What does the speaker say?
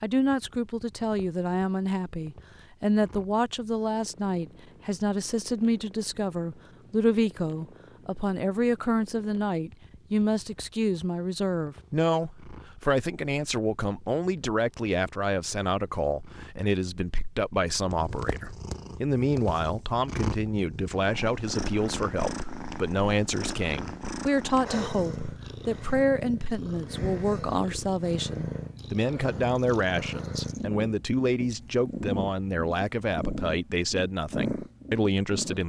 I do not scruple to tell you that I am unhappy, and that the watch of the last night has not assisted me to discover Ludovico. Upon every occurrence of the night, you must excuse my reserve. No, for I think an answer will come only directly after I have sent out a call, and it has been picked up by some operator. In the meanwhile, Tom continued to flash out his appeals for help, but no answers came. We are taught to hope that prayer and penitence will work our salvation. The men cut down their rations, and when the two ladies joked them on their lack of appetite, they said nothing, idly interested in